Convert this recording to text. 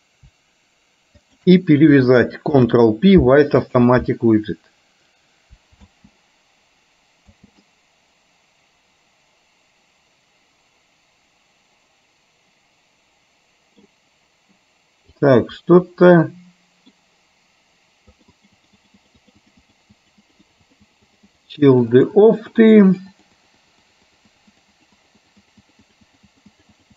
и перевязать. Ctrl-P, White Automatic Widget. Так, что-то... Чилды офты.